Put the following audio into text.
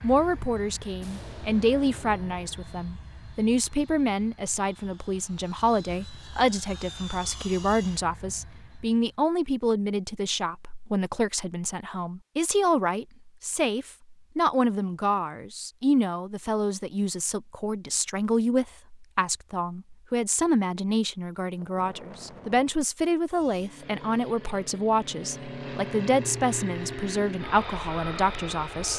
More reporters came, and Daly fraternized with them. The newspaper men, aside from the police and Jim Holliday, a detective from Prosecutor Barden's office, being the only people admitted to the shop when the clerks had been sent home. Is he all right? Safe? Not one of them gars, you know, the fellows that use a silk cord to strangle you with? Asked Thong, who had some imagination regarding garagers. The bench was fitted with a lathe, and on it were parts of watches, like the dead specimens preserved in alcohol in a doctor's office.